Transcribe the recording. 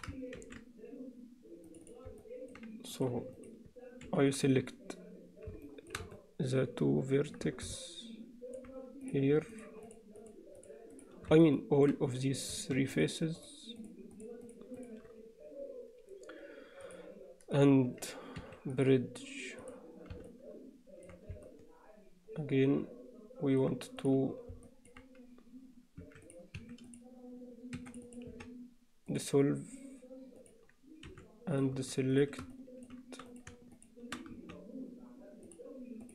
So I select the two vertex here, I mean all of these three faces, and bridge. Again we want to dissolve and select